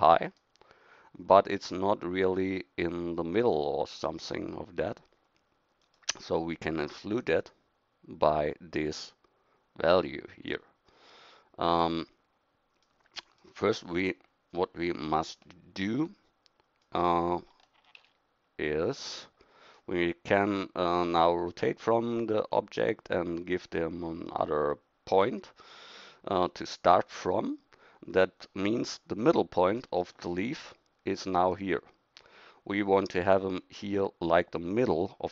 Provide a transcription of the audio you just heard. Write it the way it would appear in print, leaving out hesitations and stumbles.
high, but it's not really in the middle or something of that. So we can include that by this value here. First, what we must do is we can now rotate from the object and give them another point to start from. That means the middle point of the leaf is now here. We want to have them here like the middle of